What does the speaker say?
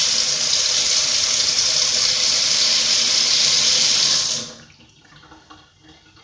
(no speech)